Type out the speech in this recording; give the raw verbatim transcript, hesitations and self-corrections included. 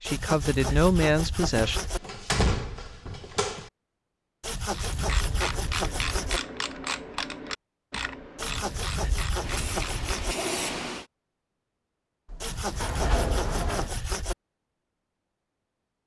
She coveted no man's possession.